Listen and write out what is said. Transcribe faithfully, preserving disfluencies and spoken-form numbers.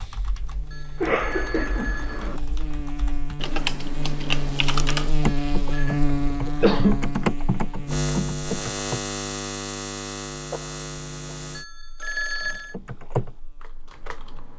(no speech)